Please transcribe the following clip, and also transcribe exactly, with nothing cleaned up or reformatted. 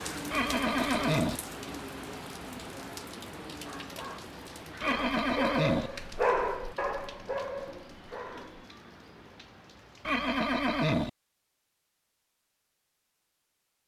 (no speech)